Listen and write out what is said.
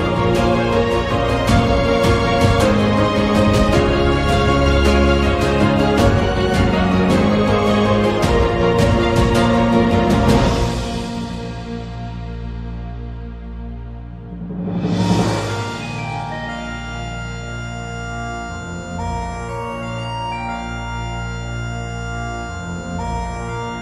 (no speech)